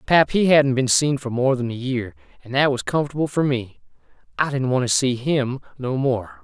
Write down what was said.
Pap, he hadn't been seen for more than a year, and that was comfortable for me. I didn't want to see him no more.